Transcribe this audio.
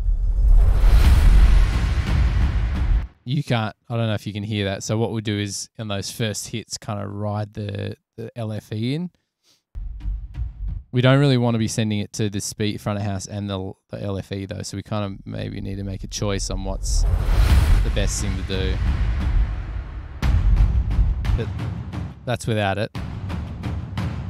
You can't, I don't know if you can hear that. So what we'll do is in those first hits kind of ride the LFE in. We don't really want to be sending it to the speed front of house and the LFE though. So we kind of maybe need to make a choice on what's the best thing to do. But that's without it.